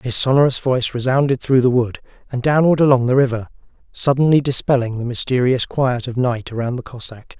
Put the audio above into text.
His sonorous voice resounded through the wood and downward along the river, suddenly dispelling the mysterious quiet of night around the Cossack.